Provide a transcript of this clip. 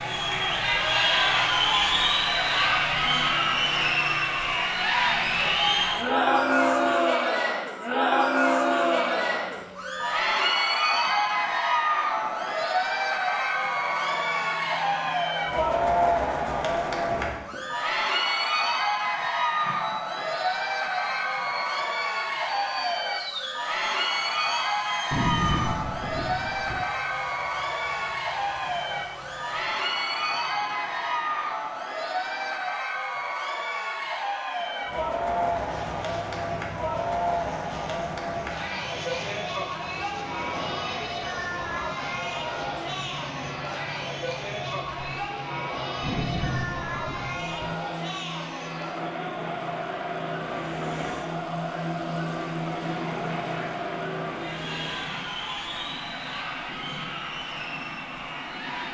(no speech)